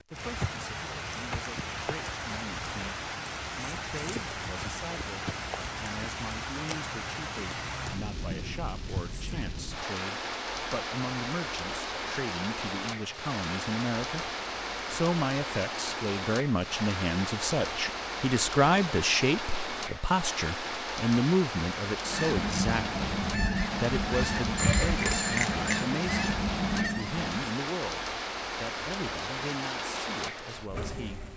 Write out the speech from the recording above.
The first piece of writing was a crisp 19th. My trade was a saddler, and as my dealings were chiefly not by a shop or chance trade, but among the merchants trading to the English colonies in America, so my effects lay very much in the hands of such. He described the shape, the posture, and the movement of it so exactly that it was the greatest matter of amazement to him in the world that everybody did not see it as well as he.